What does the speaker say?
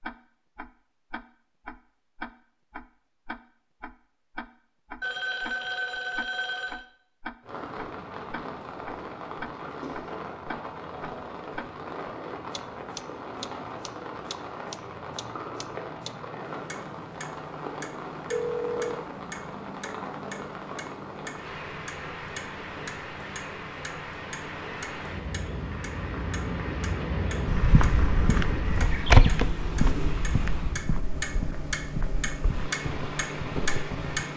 (no speech)